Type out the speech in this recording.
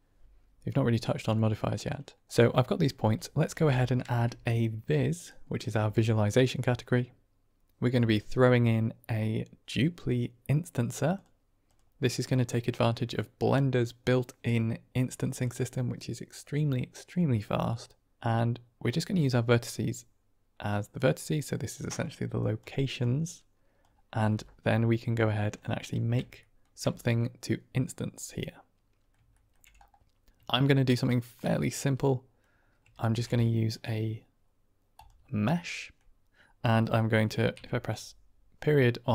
We've not really touched on modifiers yet. So I've got these points. Let's go ahead and add a viz, which is our visualization category. We're going to be throwing in a dupli instancer. This is going to take advantage of Blender's built-in instancing system, which is extremely, extremely fast. And we're just going to use our vertices as the vertices. So this is essentially the locations. And then we can go ahead and actually make something to instance here. I'm going to do something fairly simple. I'm just going to use a mesh, and I'm going to, if I press period on